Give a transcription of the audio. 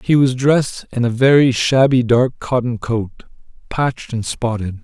He was dressed in a very shabby dark cotton coat, patched and spotted.